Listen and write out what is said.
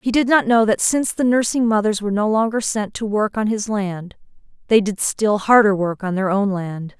He did not know that since the nursing mothers were no longer sent to work on his land, they did still harder work on their own land.